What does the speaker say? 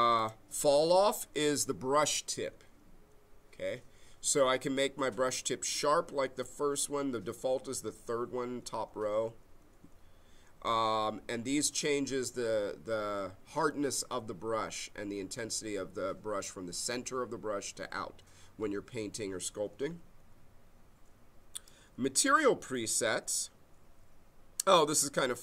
fall off is the brush tip. Okay, so I can make my brush tip sharp like the first one. The default is the third one, top row. And these changes the hardness of the brush and the intensity of the brush from the center of the brush to out when you're painting or sculpting. Material presets. Oh, this is kind of